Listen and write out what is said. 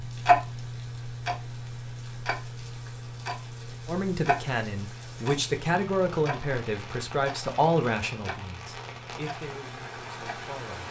Conforming to the canon, which the categorical imperative prescribes to all rational beings, if they will universally follow,